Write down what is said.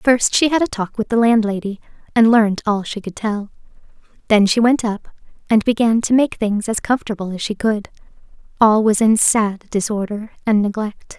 First she had a talk with the landlady, and learned all she could tell. Then she went up, and began to make things as comfortable as she could. All was in sad disorder and neglect.